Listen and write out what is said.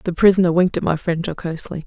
The prisoner winked at my friend jocosely.